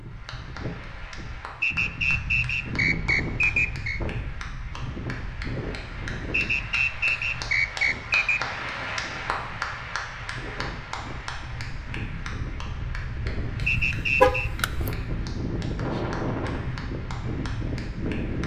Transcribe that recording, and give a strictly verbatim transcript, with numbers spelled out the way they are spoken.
(no speech)